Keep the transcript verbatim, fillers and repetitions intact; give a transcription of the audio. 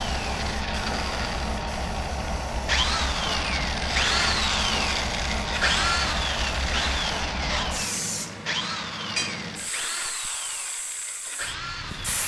(no speech)